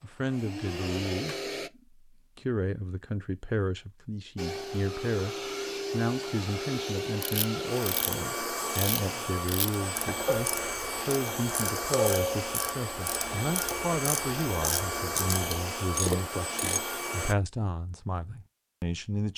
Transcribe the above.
a friend of de Beaulieu, curé of the country parish of Clichy, near Paris, announced his intention of entering the oratory, and at de Beaulieu's request, chose Vincent de Paul as his successor. "I'm not so far out as you are," he said to Mabel, to his own reflection, and passed on, smiling. In the